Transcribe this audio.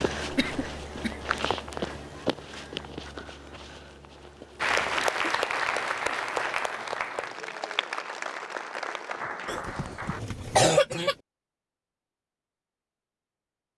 (no speech)